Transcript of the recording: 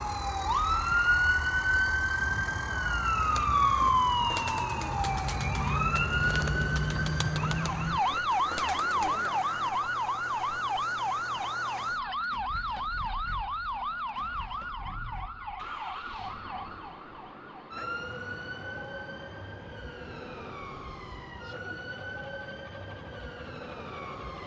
(no speech)